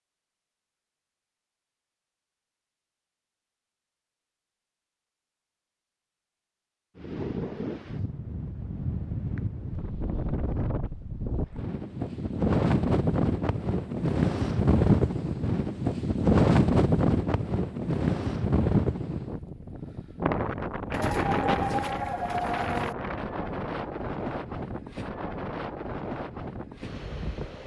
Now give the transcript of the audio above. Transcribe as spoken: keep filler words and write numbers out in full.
(no speech)